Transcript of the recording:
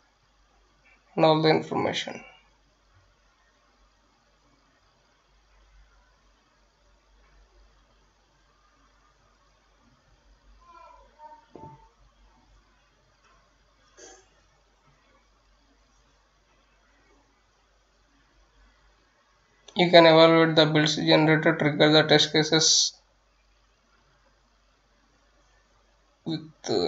and all the information. You can evaluate the builds generated, trigger the test cases with